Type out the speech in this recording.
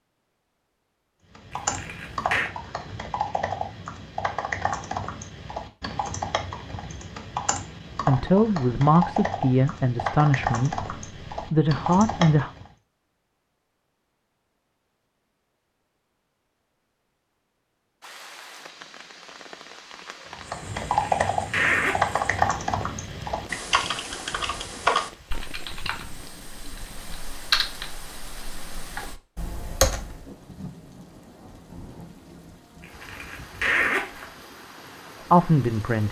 and told with marks of fear and astonishment that the heart and the often been printed.